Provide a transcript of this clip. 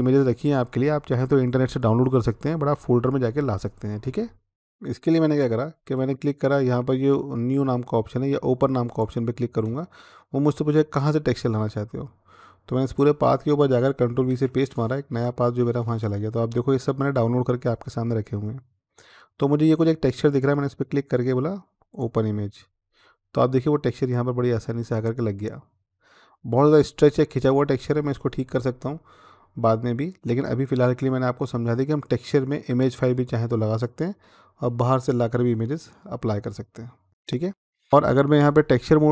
Images रखी हैं आपके लिए, आप चाहे तो इंटरनेट से डाउनलोड कर सकते हैं, बड़ा फोल्डर में जाके ला सकते हैं। ठीक है, इसके लिए मैंने क्या करा कि मैंने क्लिक करा यहाँ पर ये न्यू नाम का ऑप्शन है या ओपन नाम का ऑप्शन पे क्लिक करूँगा। वो मुझसे पूछे कहाँ से टेक्सचर लाना चाहते हो, तो मैंने इस पूरे पाथ के ऊपर जाकर Ctrl+V से पेस्ट मारा, एक नया पाथ जो मेरा वहाँ चला गया। तो आप देखो ये सब मैंने डाउनलोड करके आपके सामने रखे हुए हैं। तो मुझे ये कुछ एक टेक्सचर दिख रहा है, मैंने इस पर क्लिक करके बोला ओपन इमेज, तो आप देखिए वो टेक्सचर यहाँ पर बड़ी आसानी से आकर के लग गया। बहुत ज़्यादा स्ट्रेच है, खिंचा हुआ टेक्सचर है, मैं इसको ठीक कर सकता हूँ बाद में भी, लेकिन अभी फ़िलहाल के लिए मैंने आपको समझा दिया कि हम टेक्सचर में इमेज फाइल भी चाहें तो लगा सकते हैं और बाहर से लाकर भी इमेजेस अप्लाई कर सकते हैं। ठीक है, और अगर मैं यहाँ पे टेक्सचर मोड